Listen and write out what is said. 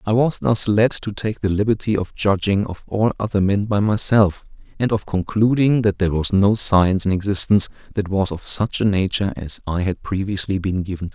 I was thus led to take the liberty of judging of all other men by myself, and of concluding that there was no science in existence that was of such a nature as I had previously been given